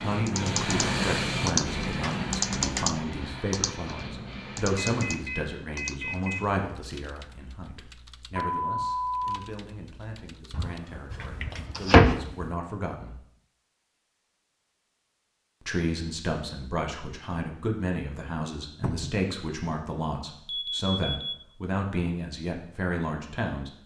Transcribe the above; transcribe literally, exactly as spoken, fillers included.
Honey will include fresh plants in the gardens and find these favorite flowers, though some of these desert ranges almost rival the Sierra in height. Nevertheless, in the building and planting of this grand territory, the lilies were not forgotten. Trees and stumps and brush which hide a good many of the houses and the stakes which mark the lots, so that, without being as yet very large towns,